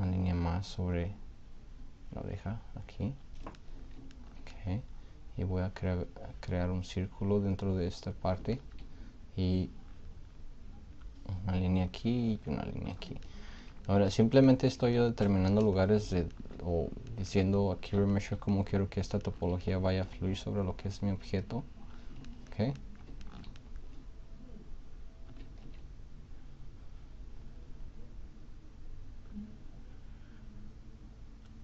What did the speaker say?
una línea más sobre la oreja aquí. Okay. Y voy a crear un círculo dentro de esta parte y una línea aquí y una línea aquí. Ahora simplemente estoy yo determinando lugares o diciendo aquí Remesher cómo quiero que esta topología vaya a fluir sobre lo que es mi objeto. Okay.